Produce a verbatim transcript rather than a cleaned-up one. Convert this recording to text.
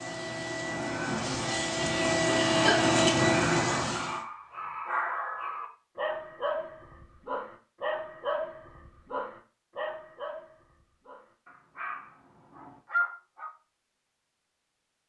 (no speech)